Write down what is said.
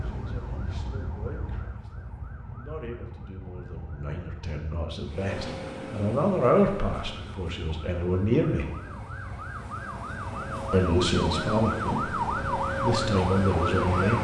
Not able to do more than 9 or 10 knots at best, and another hour passed before she was anywhere near me. And Lucille's family, this time under his own name.